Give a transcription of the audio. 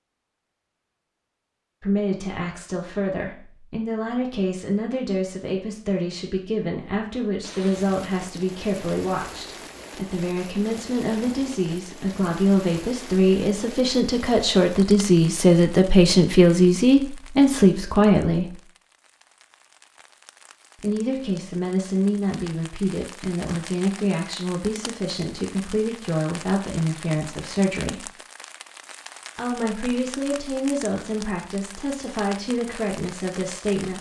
permitted to act still further. In the latter case, another dose of APIS 30 should be given, after which the result has to be carefully watched. At the very commencement of the disease, a globule of APIS 3 is sufficient to cut short the disease so that the patient feels easy and sleeps quietly. In either case, the medicine need not be repeated, and the organic reaction will be sufficient to complete a cure without the interference of surgery. All my previously obtained results in practice testify to the correctness of this statement.